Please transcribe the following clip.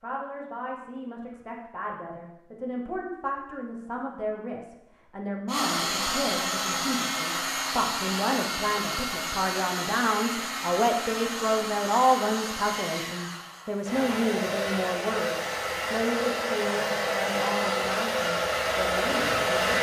Travelers by sea must expect bad weather. It's an important factor in the sum of their risk, and their minds prepare for contingency. But when one has planned a picnic party on the Downs, a wet day throws out all one's calculations. There was no need of any more words. No need of